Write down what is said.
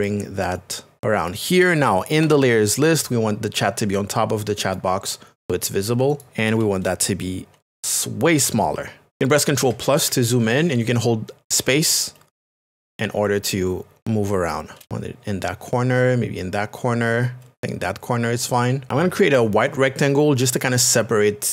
bring that around here. Now in the layers list, we want the chat to be on top of the chat box so it's visible, and we want that to be way smaller. You can press Ctrl+ to zoom in, and you can hold space in order to move around. I want it in that corner, maybe in that corner. I think that corner is fine. I'm going to create a white rectangle just to kind of separate